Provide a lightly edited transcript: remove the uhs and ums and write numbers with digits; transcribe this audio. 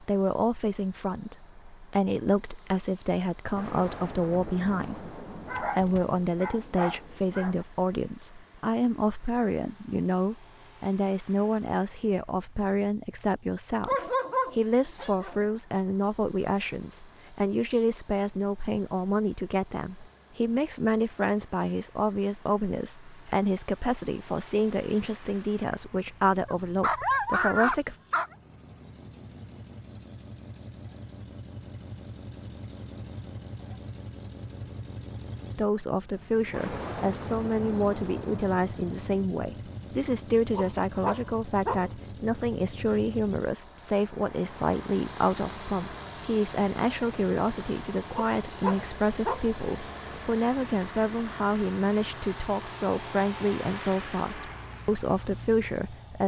They were all facing front, and it looked as if they had come out of the wall behind, and were on the little stage facing the audience. I am of Parian, you know, and there is no one else here of Parian except yourself. He lives for thrills and novel reactions, and usually spares no pain or money to get them. He makes many friends by his obvious openness and his capacity for seeing the interesting details which others overlook. The thoracic those of the future, as so many more to be utilized in the same way. This is due to the psychological fact that nothing is truly humorous save what is slightly out of plumb. He is an actual curiosity to the quiet, inexpressive people who never can fathom how he managed to talk so frankly and so fast. Those of the future,